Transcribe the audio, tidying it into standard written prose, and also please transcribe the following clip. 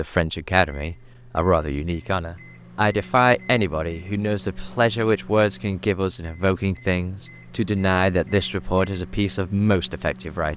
the French Academy, a rather unique honour. I defy anybody who knows the pleasure which words can give us in evoking things to deny that this report is a piece of most effective writing.